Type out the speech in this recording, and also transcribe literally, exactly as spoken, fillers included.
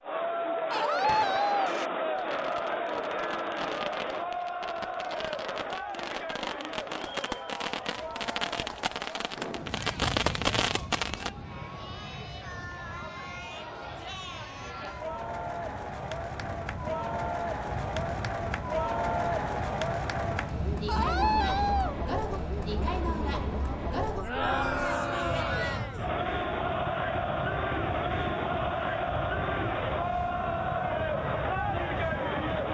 (no speech)